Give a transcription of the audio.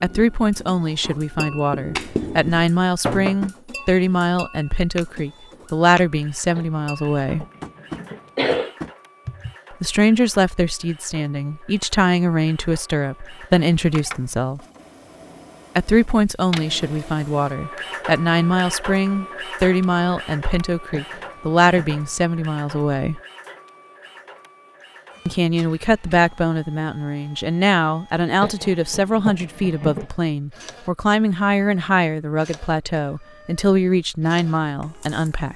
At 3 points only should we find water, at 9 Mile Spring, 30 Mile, and Pinto Creek, the latter being 70 miles away. The strangers left their steeds standing, each tying a rein to a stirrup, then introduced themselves. At 3 points only should we find water, at 9 Mile Spring, 30 Mile, and Pinto Creek, the latter being 70 miles away. In the canyon, we cut the backbone of the mountain range, and now, at an altitude of several hundred feet above the plain, we're climbing higher and higher the rugged plateau until we reach 9 Mile and unpack.